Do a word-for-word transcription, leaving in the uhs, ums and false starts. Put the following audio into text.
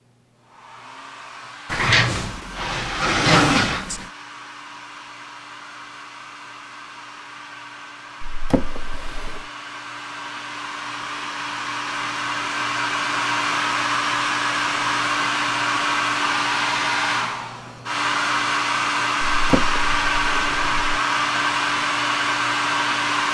(no speech)